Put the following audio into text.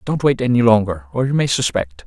Don't wait any longer, or you may suspect.